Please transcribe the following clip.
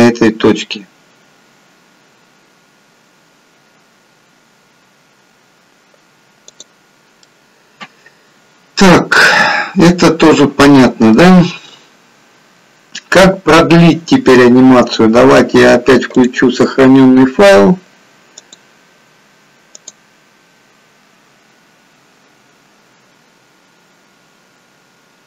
этой точке. Так, это тоже понятно, да? Как продлить теперь анимацию? Давайте я опять включу сохраненный файл.